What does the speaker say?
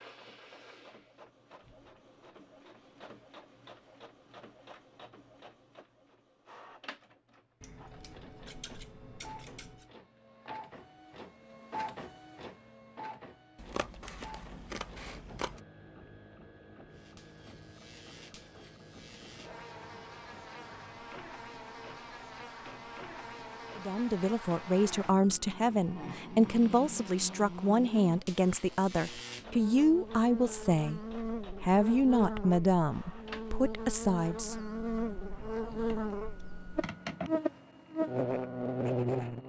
Madame de Villefort raised her arms to heaven, and convulsively struck one hand against the other. "To you I will say, have you not, madame, put aside